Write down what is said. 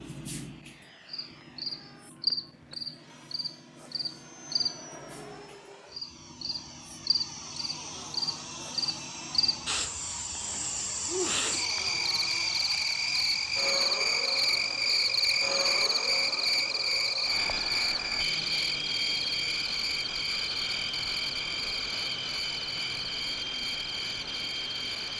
(no speech)